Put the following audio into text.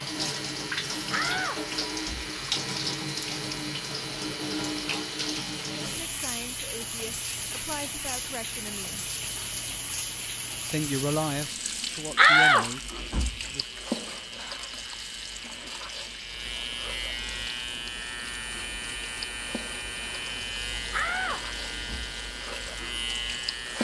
Science atheist applies without correction immune. Think you're alive to watch the enemy?